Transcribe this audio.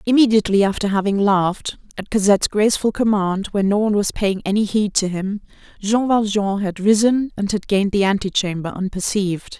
Immediately after having laughed at Cosette's graceful command when no one was paying any heed to him, Jean Valjean had risen and had gained the antechamber unperceived.